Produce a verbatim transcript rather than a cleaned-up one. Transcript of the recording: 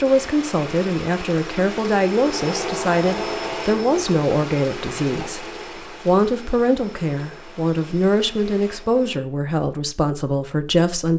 doctor was consulted and after a careful diagnosis decided there was no organic disease. Want of parental care, want of nourishment and exposure were held responsible for Jeff's